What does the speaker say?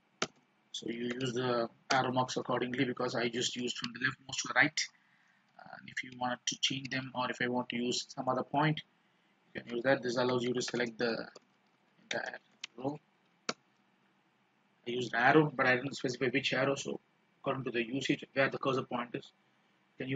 So you use the arrow marks accordingly, because I just used from the leftmost to the right. And if you want to change them, or if I want to use some other point, you can use that. This allows you to select the entire row. I used an arrow, but I didn't specify which arrow, so according to the usage where the cursor point is,